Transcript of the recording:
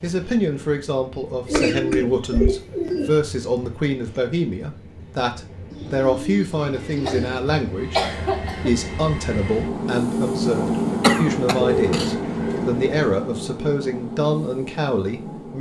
His opinion, for example, of Sir Henry Wotton's verses on the Queen of Bohemia, that there are few finer things in our language, is untenable and absurd confusion of ideas than the error of supposing Donne and Cowley